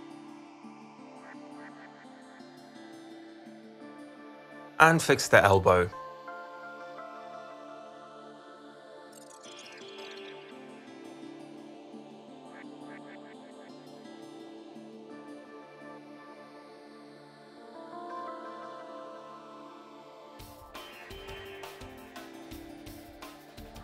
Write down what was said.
And fix the elbow.